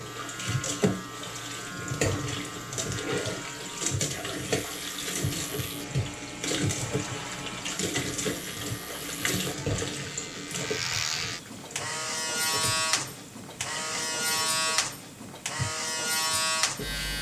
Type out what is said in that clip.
(no speech)